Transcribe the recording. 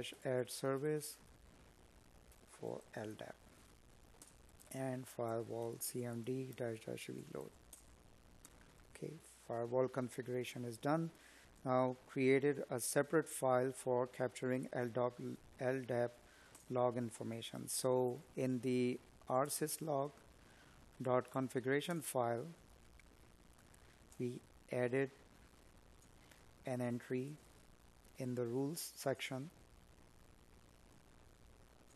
add service for LDAP and firewall cmd --vload. Okay, firewall configuration is done. Now created a separate file for capturing LDAP log information. So in the rsyslog.configuration file, we added an entry in the rules section